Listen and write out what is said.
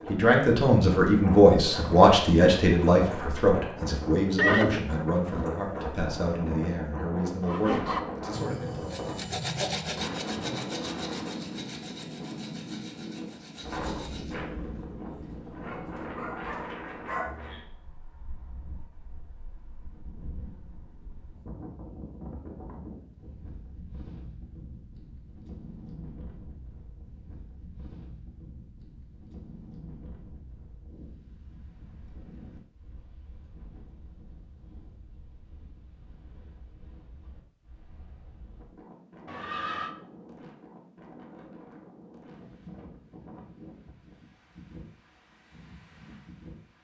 He drank the tones of her even voice and watched the agitated life of her throat, as if waves of emotion had run from her heart to pass out into the air in her reasonable words. It's a sort of improvisation.